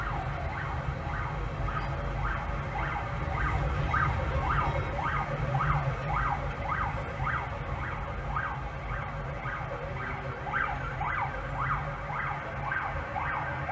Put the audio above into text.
(no speech)